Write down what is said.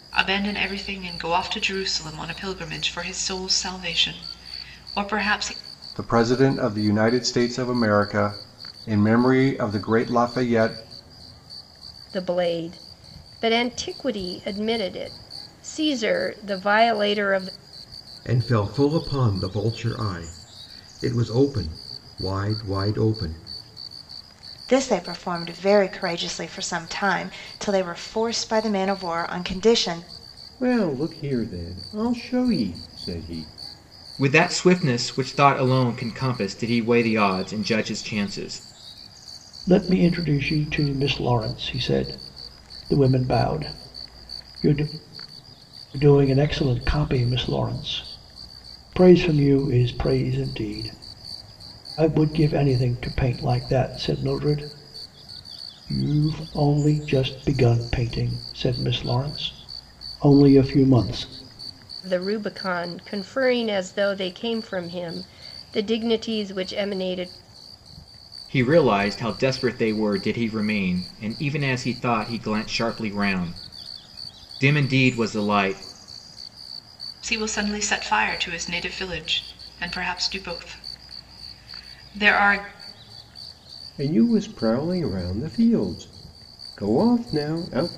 abandon everything and go off to Jerusalem on a pilgrimage for his soul's salvation. Or perhaps the President of the United States of America, in memory of the great Lafayette, the blade. But antiquity admitted it. Caesar, the violator of the... and fell full upon the vulture eye. It was open, wide, wide open. This they performed very courageously for some time, till they were forced by the man of war on condition. Well, look here then, I'll show ye, said he. With that swiftness which thought alone can compass did he weigh the odds and judge his chances. Let me introduce you to Miss Lawrence, he said. The women bowed. You're doing an excellent copy, Miss Lawrence. Praise from you is praise indeed. I would give anything to paint like that, said Mildred. You've only just begun painting, said Miss Lawrence. Only a few months. The Rubicon, conferring as though they came from him, the dignities which emanated. He realized how desperate they were did he remain, and even as he thought he glanced sharply round. Dim indeed was the light. He will suddenly set fire to his native village, and perhaps do both. There are... And you was prowling around the fields. Go off now, out